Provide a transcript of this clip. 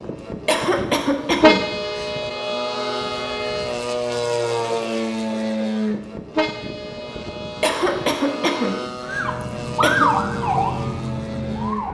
(no speech)